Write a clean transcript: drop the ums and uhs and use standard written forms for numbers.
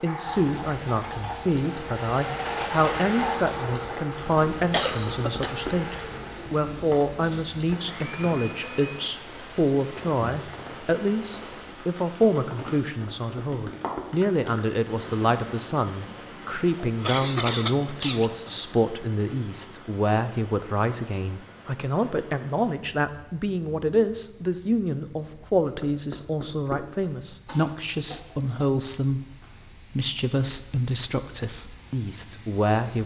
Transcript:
In sooth, I cannot conceive, said I, how any Satanists can find entrance in such a state. Wherefore I must needs acknowledge its fall of joy, at least if our former conclusions are to hold. Nearly under it was the light of the sun, creeping down by the north towards the spot in the east, where he would rise again. I cannot but acknowledge that, being what it is, this union of qualities is also right famous. Noxious, unwholesome, mischievous and destructive. East, where he